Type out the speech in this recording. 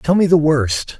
Tell me the worst.